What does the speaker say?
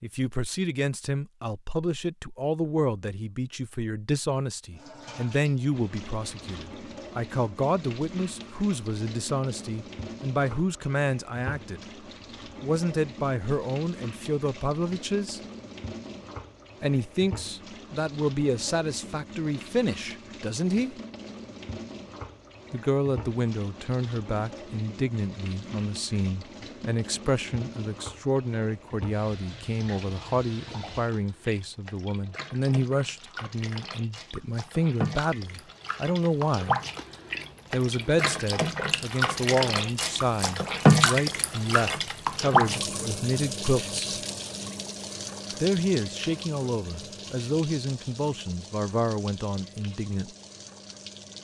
If you proceed against him, I'll publish it to all the world that he beat you for your dishonesty, and then you will be prosecuted. I call God to witness whose was the dishonesty, and by whose commands I acted. Wasn't it by her own and Fyodor Pavlovich's? And he thinks that will be a satisfactory finish, doesn't he? The girl at the window turned her back indignantly on the scene. An expression of extraordinary cordiality came over the haughty, inquiring face of the woman. And then he rushed at me and bit my finger badly. I don't know why. There was a bedstead against the wall on each side, right and left, covered with knitted quilts. There he is, shaking all over, as though he is in convulsions, Varvara went on indignant.